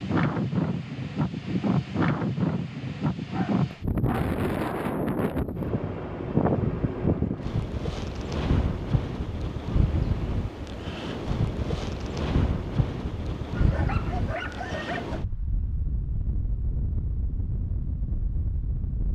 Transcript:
(no speech)